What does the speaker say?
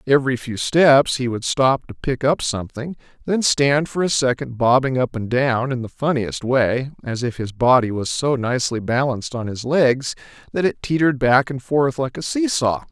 Every few steps, he would stop to pick up something, then stand for a second bobbing up and down in the funniest way, as if his body was so nicely balanced on his legs that it teetered back and forth like a seesaw.